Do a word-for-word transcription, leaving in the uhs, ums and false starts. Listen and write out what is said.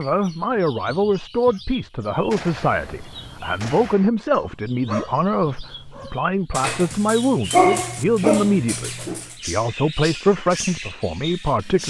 However, my arrival restored peace to the whole society, and Vulcan himself did me the honor of applying plaster to my wounds, which healed them immediately. He also placed refreshments before me, particularly